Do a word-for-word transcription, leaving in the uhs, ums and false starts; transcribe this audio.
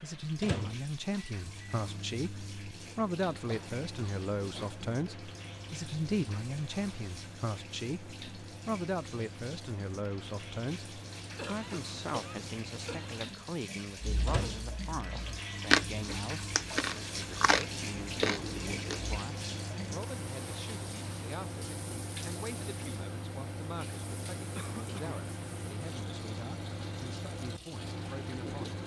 Is it indeed my young champion? Asked she, rather doubtfully at first in her low, soft tones. Is it indeed my young champion? Asked she, rather doubtfully at first in her low, soft tones. Clark himself had been suspected of colleaguing with the robbers of the forest, that gang house. Robin had to shoot immediately after him, and waited a few moments whilst the Marcus was tugging his arrow, but he hadn't, sweetheart, and slightly his voice broke in upon him.